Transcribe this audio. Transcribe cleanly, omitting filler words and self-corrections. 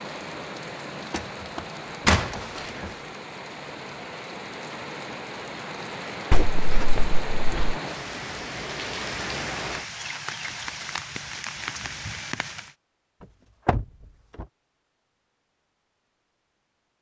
(no speech)